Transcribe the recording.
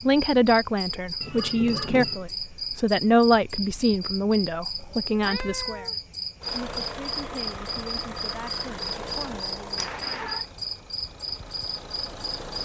Link had a dark lantern, which he used carefully, so that no light could be seen from the window, looking onto the square. And with his three companions he went into the back room to torment everyone.